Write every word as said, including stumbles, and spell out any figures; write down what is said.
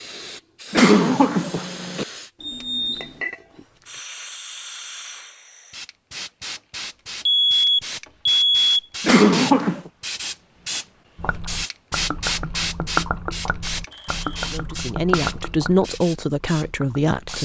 Noticing any act does not alter the character of the act.